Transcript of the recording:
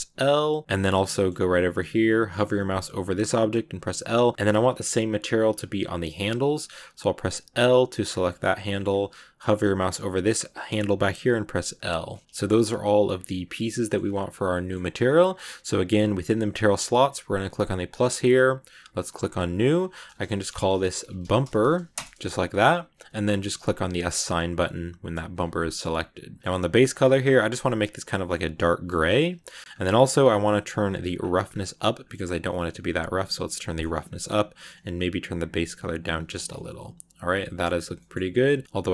press L, and then also go right over here, hover your mouse over this object and press L, and then I want the same material to be on the handles, so I'll press L to select that handle, hover your mouse over this handle back here and press L. So those are all of the pieces that we want for our new material. So again, within the material slots, we're going to click on the plus here. Let's click on new. I can just call this bumper, just like that, and then just click on the assign button when that bumper is selected. Now on the base color here, I just want to make this kind of like a dark gray. And then also I want to turn the roughness up because I don't want it to be that rough. So let's turn the roughness up and maybe turn the base color down just a little. All right, that is looking pretty good. Although